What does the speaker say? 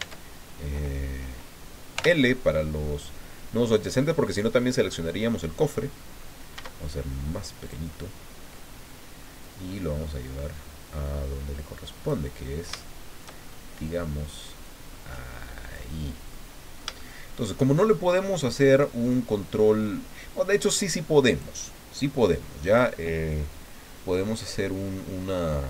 L para los nodos adyacentes, porque si no también seleccionaríamos el cofre. Vamos a hacer más pequeñito y lo vamos a llevar a donde le corresponde, que es, digamos, ahí. Entonces, como no le podemos hacer un control, bueno, de hecho sí podemos, ya podemos hacer una